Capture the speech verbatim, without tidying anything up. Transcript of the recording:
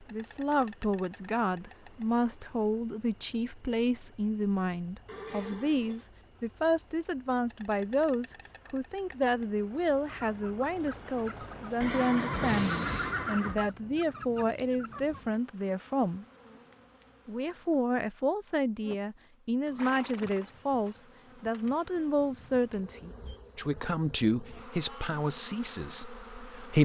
This love towards God must hold the chief place in the mind. Of these, the first is advanced by those who think that the will has a wider scope than the understanding, and that therefore it is different therefrom. Wherefore a false idea, inasmuch as it is false, does not involve certainty. We come to, his power ceases.